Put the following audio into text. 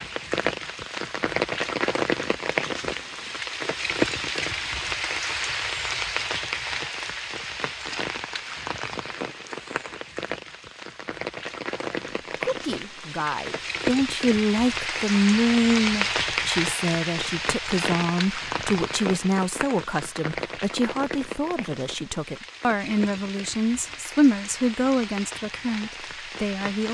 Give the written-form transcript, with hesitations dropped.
Guy, don't you like the moon? She said as she took his arm, to which he was now so accustomed that she hardly thought of it as she took it. Or in revolutions, swimmers who go against the current. They are the